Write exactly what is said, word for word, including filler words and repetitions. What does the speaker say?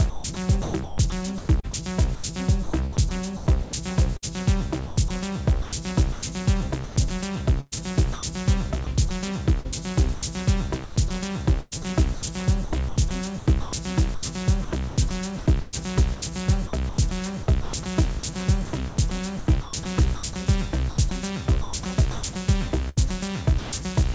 (no speech)